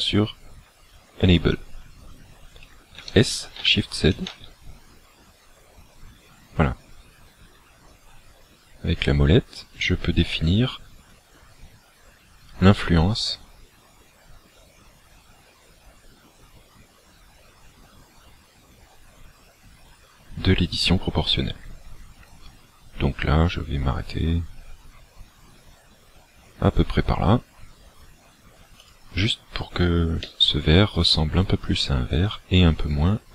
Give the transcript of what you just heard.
sur Enable. S, Shift Z. Voilà. Avec la molette, je peux définir l'influence de l'édition proportionnelle. Donc là, je vais m'arrêter à peu près par là, juste pour que ce vert ressemble un peu plus à un vert et un peu moins